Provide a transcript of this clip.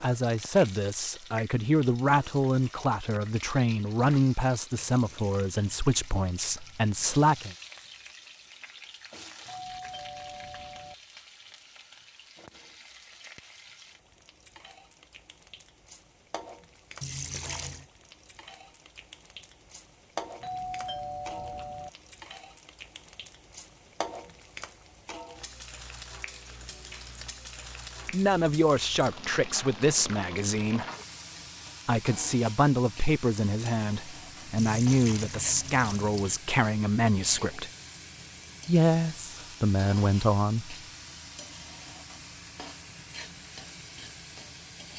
As I said this, I could hear the rattle and clatter of the train running past the semaphores and switch points, and slacking. None of your sharp tricks with this magazine. I could see a bundle of papers in his hand, and I knew that the scoundrel was carrying a manuscript. Yes, the man went on.